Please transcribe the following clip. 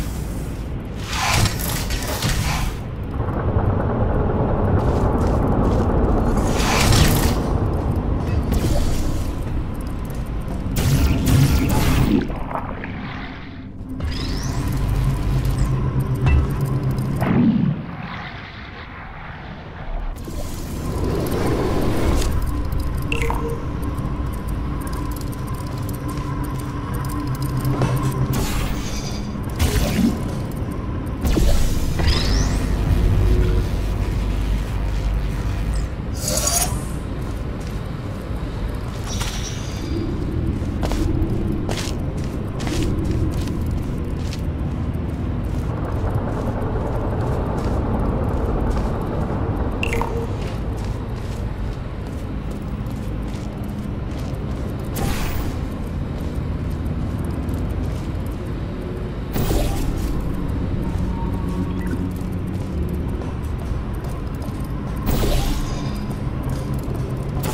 (no speech)